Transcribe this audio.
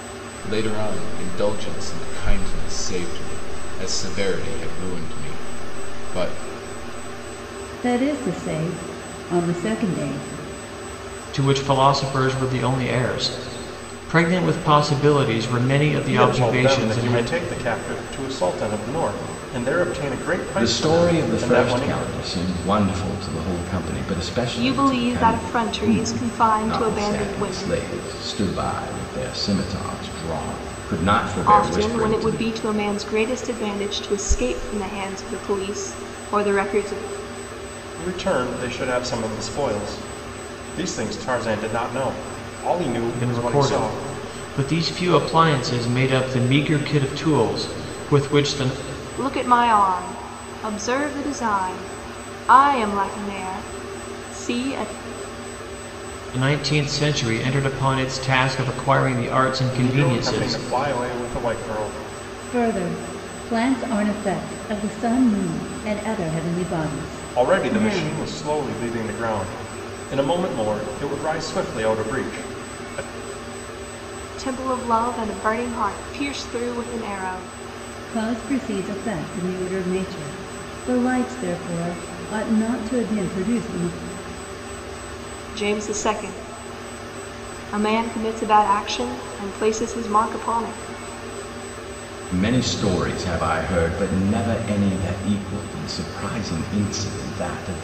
Later on, indulgence and kindness saved me, as severity had ruined me. But that is to say, on the second day, to which philosophers were the only heirs. Pregnant with possibilities were many of the observations that you may take the captive to a sultan of the north, and there obtain a great price. The story of the first calendar seemed wonderful to the whole company, but especially you believe that effrontery is confined to abandoned women. Slaves stood by with their scimitars drawn, could not forbear often when it would be to a man's greatest advantage to escape from the hands of the police or the records of. In return, they should have some of the spoils. These things Tarzan did not know. All he knew was what he saw. But these few appliances made up the meager kit of tools with which the... Look at my arm. Observe the design. I am like a mare. See a... The 19th century entered upon its task of acquiring the arts and conveniences. To fly away with a white girl. Further, plants are an effect of the sun, moon, and other heavenly bodies. Already the machine was slowly leaving the ground. In a moment more, it would rise swiftly out of reach. A temple of love and a burning heart pierced through with an arrow. Cause precedes effect in the order of nature. The lights, therefore, ought not to have been produced in the... James II. A man commits a bad action and places his mark upon it. Many stories have I heard, but never any that equaled in surprising incident that of